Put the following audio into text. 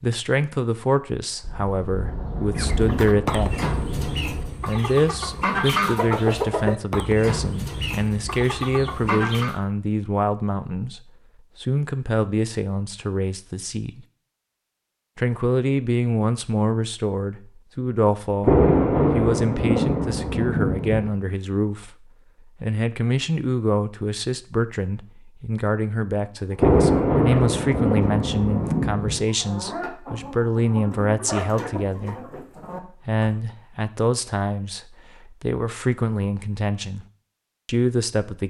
The strength of the fortress, however, withstood their attack, and this, with the vigorous defense of the garrison and the scarcity of provision on these wild mountains, soon compelled the assailants to raise the siege. Tranquility being once more restored to Udolpho, he was impatient to secure her again under his roof, and had commissioned Ugo to assist Bertrand in guarding her back to the castle. Her name was frequently mentioned in the conversations which Bertolini and Verezzi held together, and at those times they were frequently in contention. She knew the step of the